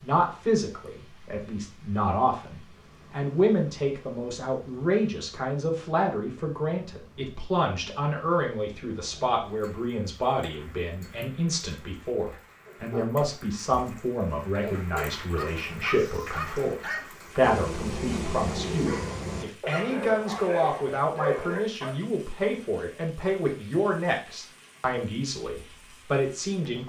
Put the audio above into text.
not physically, at least not often. And women take the most outrageous kinds of flattery for granted. It plunged unerringly through the spot where Brienne's body had been an instant before. And there must be some form of recognized relationship or control. That or complete promiscuity. If any guns go off without my permission, you will pay for it, and pay with your necks. I am easily. But it seemed